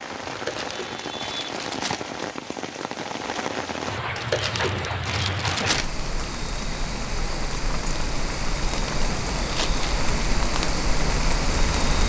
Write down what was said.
(no speech)